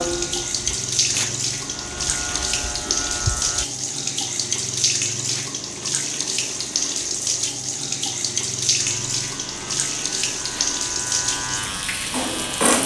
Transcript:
(no speech)